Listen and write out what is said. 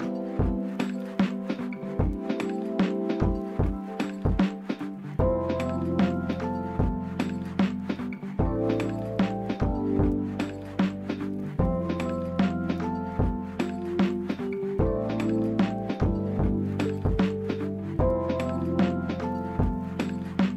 (no speech)